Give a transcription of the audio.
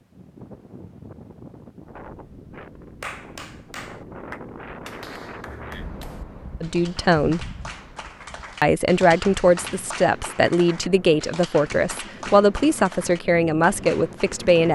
Subdued tone. And dragged him towards the steps that lead to the gate of the fortress, while the police officer carrying a musket with fixed bayonet